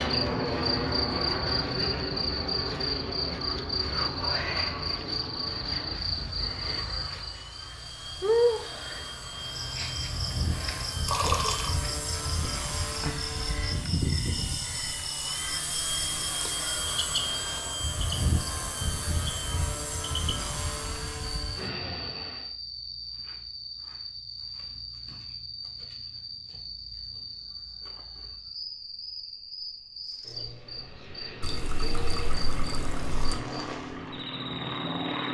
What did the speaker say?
(no speech)